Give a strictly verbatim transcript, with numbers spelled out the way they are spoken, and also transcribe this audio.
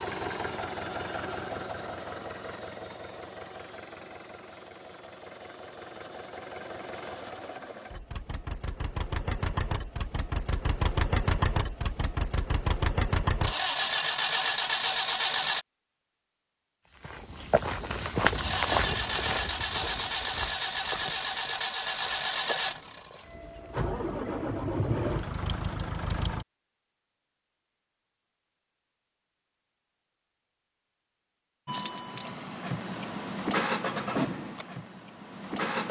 (no speech)